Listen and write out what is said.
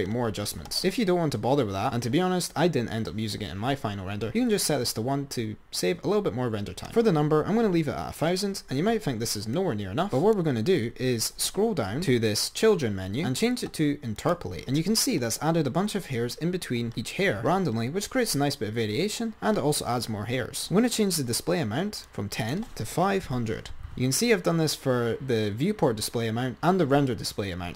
more adjustments. If you don't want to bother with that, and to be honest, I didn't end up using it in my final render, you can just set this to 1 to save a little bit more render time. For the number, I'm going to leave it at 1000, and you might think this is nowhere near enough, but what we're going to do is scroll down to this children menu and change it to interpolate, and you can see that's added a bunch of hairs in between each hair randomly, which creates a nice bit of variation, and it also adds more hairs. I'm going to change the display amount from 10 to 500. You can see I've done this for the viewport display amount and the render display amount.